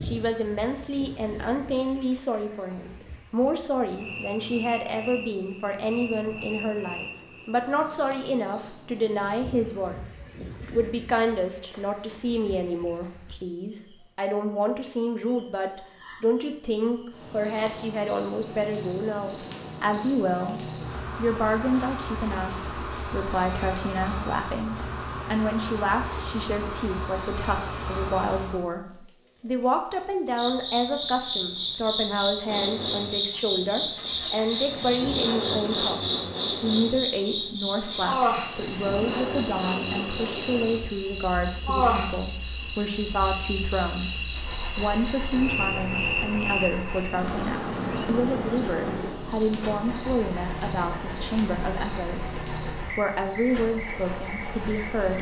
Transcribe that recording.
She was immensely and unfeignedly sorry for him, more sorry than she had ever been for anyone in her life, but not sorry enough to deny his worth. "It would be kindest not to see me any more, please. I don't want to seem rude, but don't you think perhaps you had almost better go now?" "As you will. Your bargains are cheap enough," replied Troutina, laughing, and when she laughs she shows teeth like the tusks of a wild boar. They walked up and down as of custom, Torpenhow's hand on Dick's shoulder, and Dick buried in his own thoughts. She neither ate nor slept, but rose with the dawn and pushed her way through the guards to the temple, where she saw 2 thrones, one for King Charming and the other for Troutina, who with a bluebird had informed Florina about this chamber of echoes, where every word spoken could be heard